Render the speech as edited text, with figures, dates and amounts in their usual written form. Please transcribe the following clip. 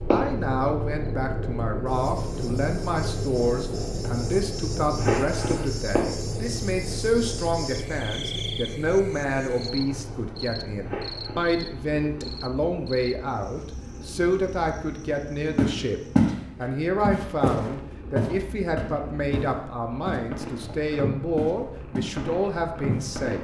I now went back to my raft to land my stores, and this took up the rest of the day. This made so strong defense that no man or beast could get in. I went a long way out so that I could get near the ship, and here I found that if we had but made up our minds to stay on board, we should all have been safe.